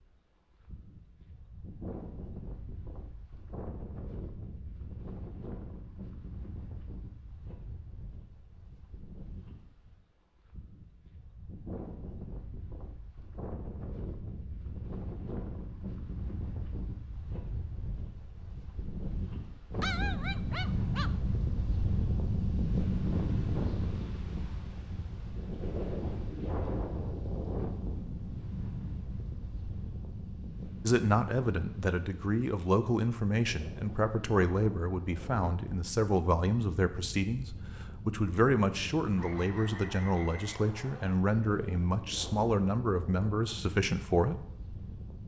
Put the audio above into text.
Is it not evident that a degree of local information and preparatory labor would be found in the several volumes of their proceedings, which would very much shorten the labors of the general legislature and render a much smaller number of members sufficient for it?